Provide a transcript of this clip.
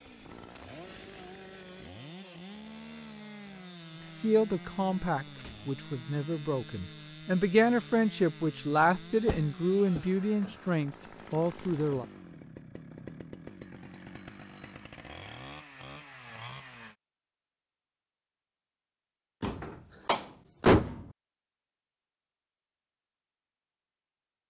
Steal the compact which was never broken, and began a friendship which lasted and grew in beauty and strength all through their life.